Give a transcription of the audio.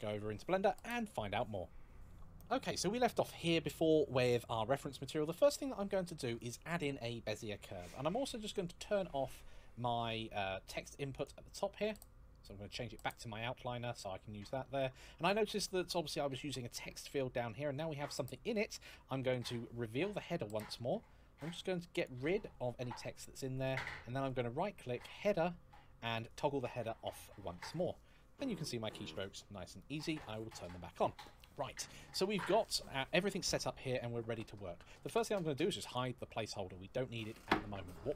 go over into Blender and find out more. Okay, so we left off here before with our reference material. The first thing that I'm going to do is add in a Bezier curve, and I'm also just going to turn off my text input at the top here. So I'm going to change it back to my outliner so I can use that there. And I noticed that obviously I was using a text field down here, and now we have something in it. I'm going to reveal the header once more. I'm just going to get rid of any text that's in there, and then I'm going to right click header and toggle the header off once more. Then you can see my keystrokes nice and easy. I will turn them back on. Right, so we've got everything set up here and we're ready to work. The first thing I'm going to do is just hide the placeholder. We don't need it at the moment. What